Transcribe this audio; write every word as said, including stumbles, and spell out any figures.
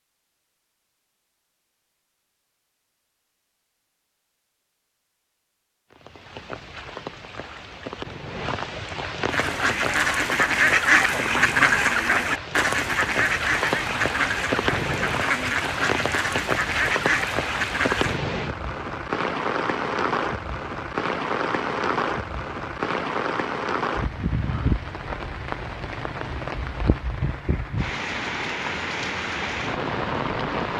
(no speech)